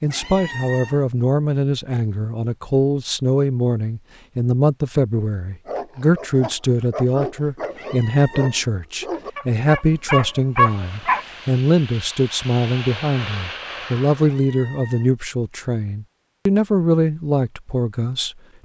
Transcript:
In spite, however, of Norman and his anger, on a cold, snowy morning in the month of February, Gertrude stood at the altar in Hampton Church, a happy, trusting bride, and Linda stood smiling behind her, the lovely leader of the nuptial train. She never really liked poor Gus.